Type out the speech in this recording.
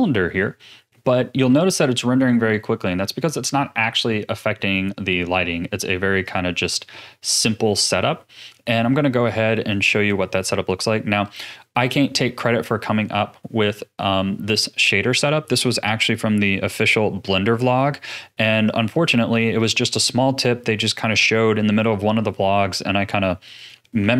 cylinder here, but you'll notice that it's rendering very quickly, and that's because it's not actually affecting the lighting. It's a very kind of just simple setup, and I'm going to go ahead and show you what that setup looks like. Now, I can't take credit for coming up with this shader setup. This was actually from the official Blender vlog, and unfortunately, it was just a small tip they just kind of showed in the middle of one of the vlogs, and I kind of